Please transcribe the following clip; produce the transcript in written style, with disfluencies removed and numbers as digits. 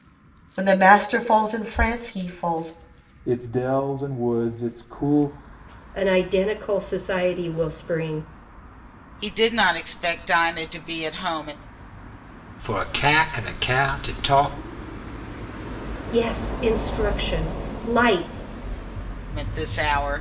When the master falls in France, he falls. Its dells and woods, its cool. An identical society will spring. He did not expect Dinah to be at home. For a cat and a cow to talk? Yes, instruction, light. At this hour.